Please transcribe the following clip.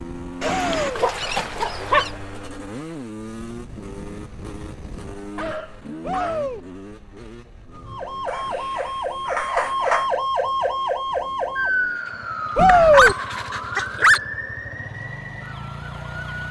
(no speech)